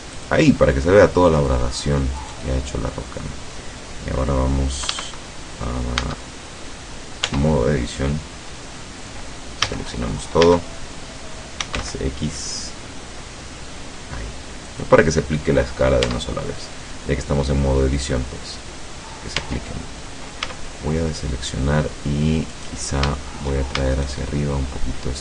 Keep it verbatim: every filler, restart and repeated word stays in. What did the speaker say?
ahí para que se vea toda la bradación que ha hecho la roca. Y ahora vamos a modo de edición, seleccionamos todo, hace X ahí, para que se aplique la escala de una sola vez, ya que estamos en modo de edición, pues que se apliquen. Voy a deseleccionar y quizá voy a traer hacia arriba un poquito